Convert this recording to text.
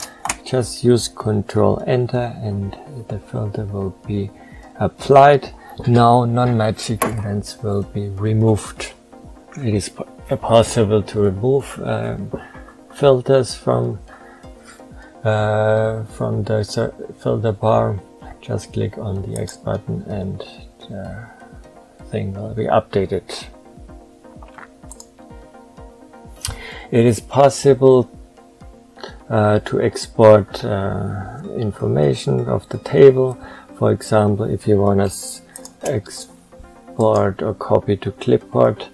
just use Ctrl Enter and the filter will be applied. Now non-magic events will be removed. It is possible to remove filters from the filter bar. Just click on the X button and the thing will be updated. It is possible to export information of the table. For example, if you want to export or copy to clipboard,